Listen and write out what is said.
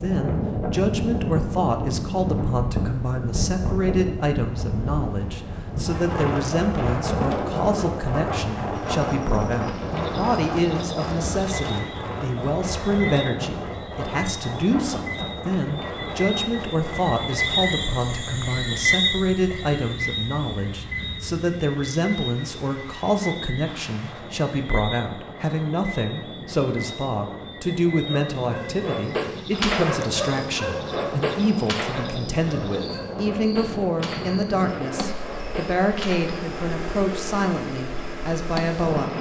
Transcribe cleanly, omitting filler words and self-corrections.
Then, judgment or thought is called upon to combine the separated items of knowledge so that their resemblance or causal connection shall be brought out. The body is, of necessity, a wellspring of energy. It has to do something. Then, judgment or thought is called upon to combine the separated items of knowledge so that their resemblance or causal connection shall be brought out. Having nothing, so it is thought, to do with mental activity, it becomes a distraction, an evil to be contended with. Evening before, in the darkness, the barricade had been approached silently, as by a boa.